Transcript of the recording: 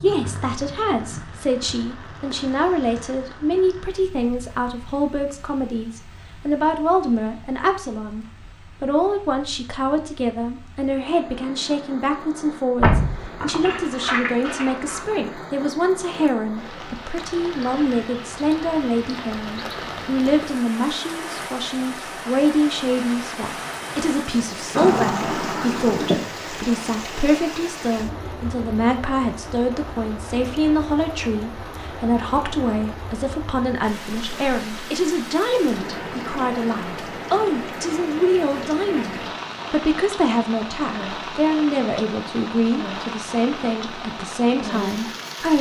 "Yes, that it has," said she, and she now related many pretty things out of Holberg's comedies, and about Waldemar and Absalom. But all at once she cowered together, and her head began shaking backwards and forwards, and she looked as if she were going to make a spring. There was once a heron, a pretty, long-legged, slender lady heron, who lived in the mushy, squashy, wady, shady swamp. "It is a piece of silver," he thought, but he sat perfectly still until the magpie had stowed the coin safely in the hollow tree, and had hopped away as if upon an unfinished errand. "It is a diamond!" he cried aloud. "Oh, it is a real diamond!" But because they have no tongue, they are never able to agree to the same thing at the same time.